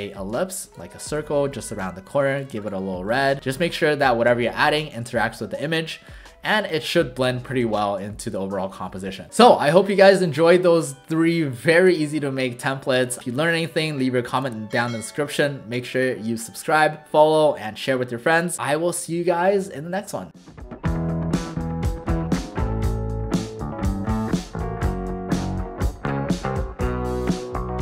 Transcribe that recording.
ellipse, like a circle just around the corner, give it a little red. Just make sure that whatever you're adding interacts with the image, and it should blend pretty well into the overall composition. So I hope you guys enjoyed those 3 very easy to make templates. If you learned anything, leave your comment down in the description. Make sure you subscribe, follow, and share with your friends. I will see you guys in the next one.